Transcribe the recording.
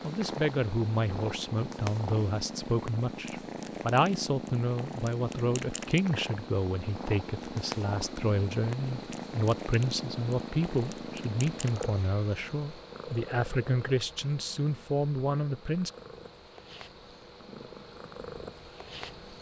Well, this beggar whom my horse smote down thou hast spoken much, but I sought to know by what road a king should go when he taketh his last royal journey, and what princes and what people should meet him upon our shore. The African Christians soon formed one of the princes.